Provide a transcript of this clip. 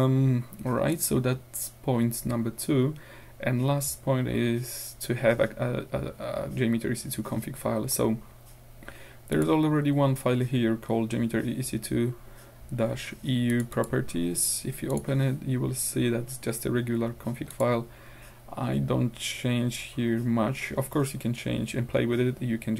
Alright, so that's point number 2, and last point is to have a JMeter EC2 config file. So there's already one file here called JMeter EC2-EU properties. If you open it, you will see that's just a regular config file. I don't change here much. Of course you can change and play with it. You can